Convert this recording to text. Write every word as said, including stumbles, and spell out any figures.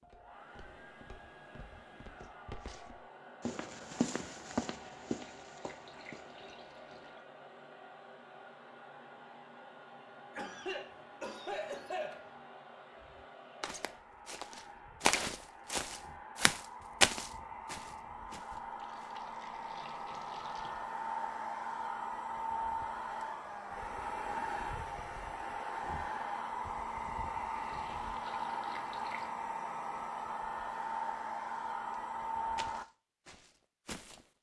(no speech)